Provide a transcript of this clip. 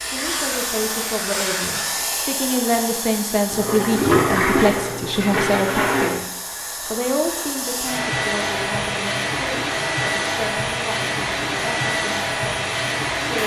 Speaking in them the same sense of ridicule and perplexity she herself experienced. For they all seemed attentive to what they had in